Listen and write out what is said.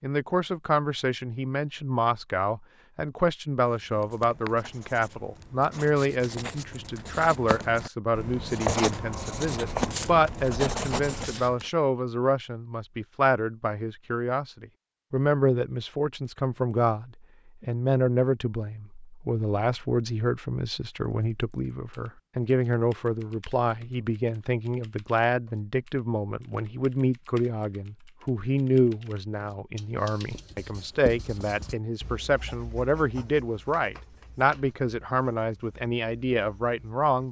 In the course of conversation he mentioned Moscow and questioned Balashov about the Russian capital, not merely as an interested traveler asks about a new city he intends to visit, but as if convinced that Balashov, as a Russian, must be flattered by his curiosity. "Remember that misfortunes come from God, and men are never to blame," were the last words he heard from his sister when he took leave of her. And giving her no further reply, he began thinking of the glad, vindictive moment when he would meet Kuryagin, who he knew was now in the army. Make a mistake, and that, in his perception, whatever he did was right, not because it harmonized with any idea of right and wrong,